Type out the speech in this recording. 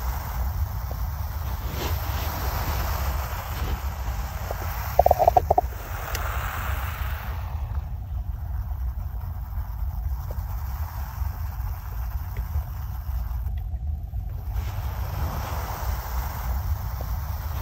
(no speech)